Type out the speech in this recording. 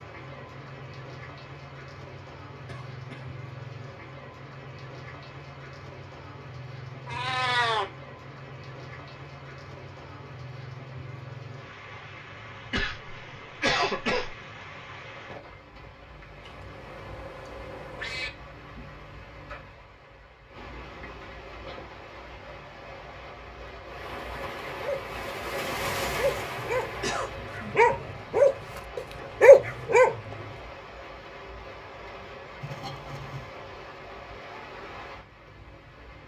(no speech)